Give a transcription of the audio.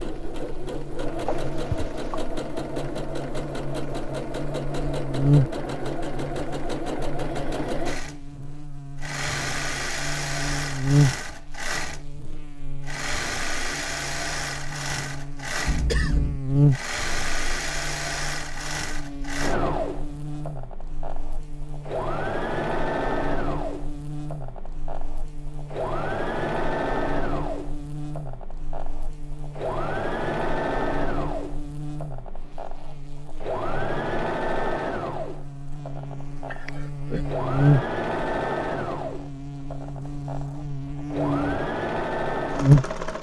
(no speech)